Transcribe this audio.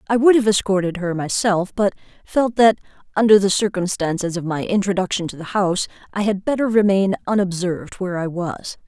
I would have escorted her myself, but felt that, under the circumstances of my introduction to the house, I had better remain unobserved where I was.